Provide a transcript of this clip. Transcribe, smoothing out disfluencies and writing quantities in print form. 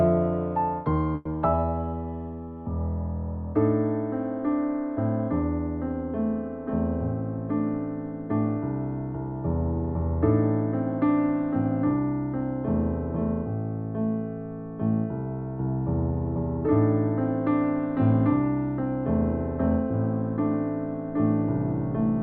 (no speech)